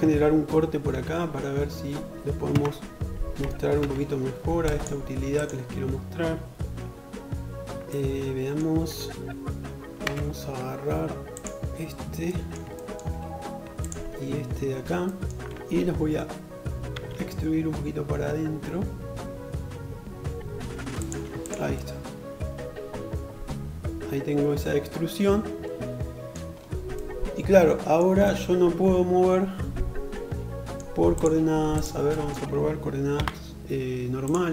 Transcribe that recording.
Generar un corte por acá para ver si le podemos mostrar un poquito mejor a esta utilidad que les quiero mostrar. Veamos, vamos a agarrar este y este de acá y los voy a extruir un poquito para adentro. Ahí está, ahí tengo esa extrusión. Y claro, ahora yo no puedo mover por coordenadas. A ver, vamos a probar coordenadas normales.